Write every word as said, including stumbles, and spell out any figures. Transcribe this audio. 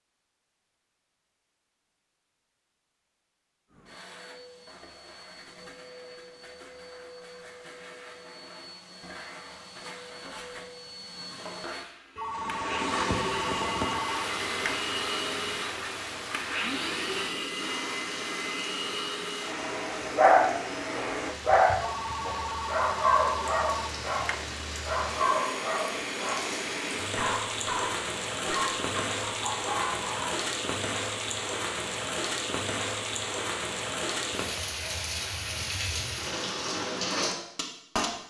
(no speech)